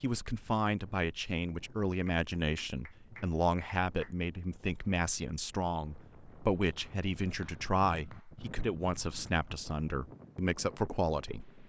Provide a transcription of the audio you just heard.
he was confined by a chain which early imagination and long habit made him think massy and strong, but which, had he ventured to try, he could at once have snapped asunder. He makes up for quality.